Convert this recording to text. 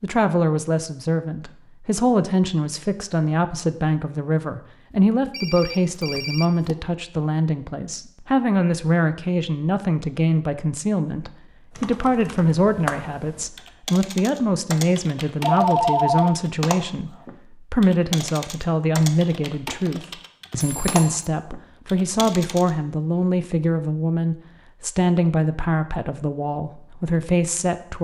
The traveler was less observant. His whole attention was fixed on the opposite bank of the river, and he left the boat hastily the moment it touched the landing place. Having on this rare occasion nothing to gain by concealment, he departed from his ordinary habits, and with the utmost amazement at the novelty of his own situation, permitted himself to tell the unmitigated truth. In quickened step, for he saw before him the lonely figure of a woman standing by the parapet of the wall, with her face set toward